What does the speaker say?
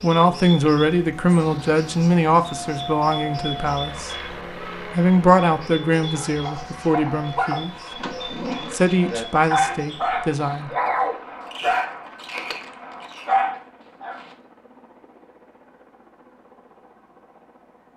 When all things were ready, the criminal judge and many officers belonging to the palace, having brought out their Grand Vizier with the 40 Bermukkees, set each by the stake designed.